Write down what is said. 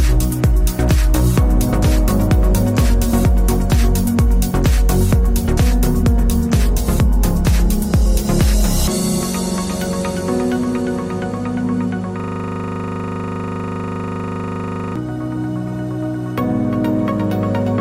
(no speech)